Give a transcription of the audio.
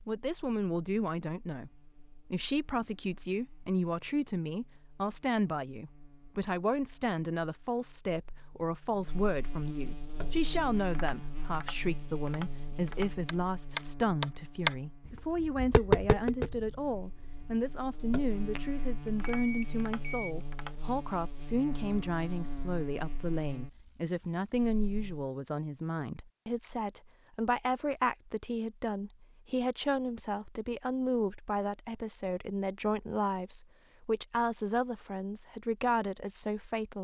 What this woman will do, I don't know. If she prosecutes you, and you are true to me, I'll stand by you. But I won't stand another false step or a false word from you." "She shall know them," half-shrieked the woman, as if at last stung to fury. "Before you went away I understood it all, and this afternoon the truth has been burned into my soul." Holcroft soon came driving slowly up the lane, as if nothing unusual was on his mind. He had said, and by every act that he had done, he had shown himself to be unmoved by that episode in their joint lives, which Alice's other friends had regarded as so fatal.